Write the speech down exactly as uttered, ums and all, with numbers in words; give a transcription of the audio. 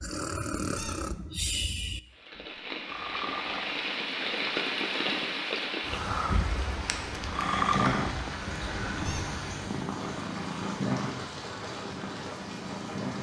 (no speech)